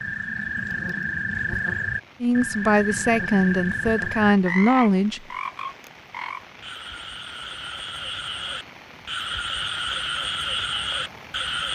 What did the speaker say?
Things by the second and third kind of knowledge